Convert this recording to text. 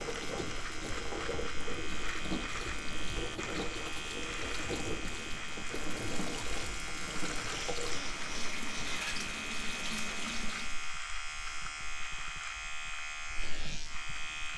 (no speech)